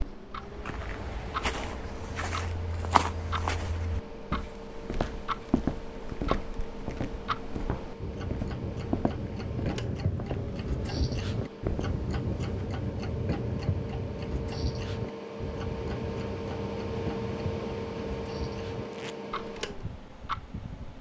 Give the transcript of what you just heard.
(no speech)